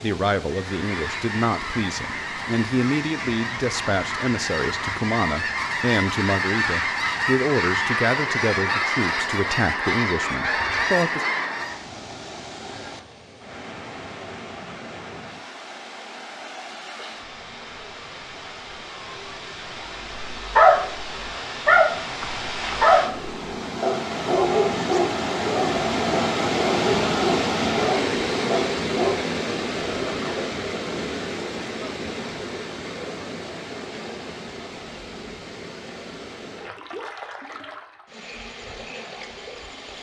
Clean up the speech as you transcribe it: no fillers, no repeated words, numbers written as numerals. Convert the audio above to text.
The arrival of the English did not please him, and he immediately dispatched emissaries to Cumana and to Margarita, with orders to gather together the troops to attack the Englishmen.